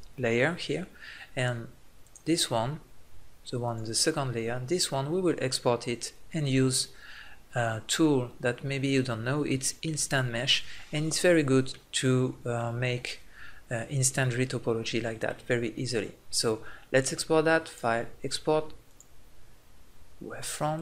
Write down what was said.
layer here, and this one, the second layer, this one we will export it and use a tool that maybe you don't know. It's Instant Mesh, and it's very good to make instant retopology like that very easily. So let's export that. File, export, wavefront.